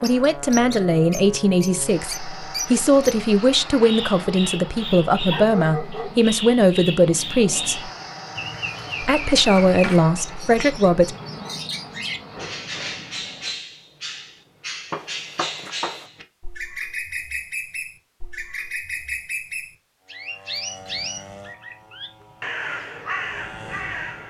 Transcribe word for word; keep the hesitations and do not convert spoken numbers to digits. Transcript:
When he went to Mandalay in eighteen eighty-six, he saw that if he wished to win the confidence of the people of Upper Burma, he must win over the Buddhist priests. At Peshawar at last, Frederick Roberts